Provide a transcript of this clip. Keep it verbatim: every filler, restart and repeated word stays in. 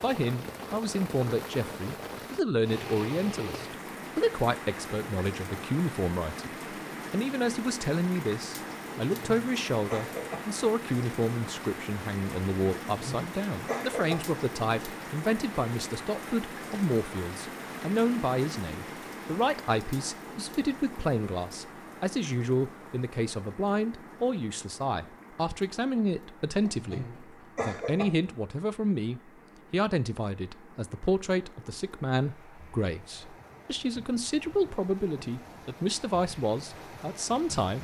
By him, I was informed that Geoffrey is a learned Orientalist, with a quite expert knowledge of the cuneiform writing, and even as he was telling me this, I looked over his shoulder and saw a cuneiform inscription hanging on the wall upside down. The frames were of the type invented by Mister Stopford of Moorfields, and known by his name. The right eyepiece was fitted with plain glass, as is usual in the case of a blind or useless eye. After examining it attentively, without any hint whatever from me, he identified it as the portrait of the sick man, Graves. There is a considerable probability that Mister Vyse was, at some time,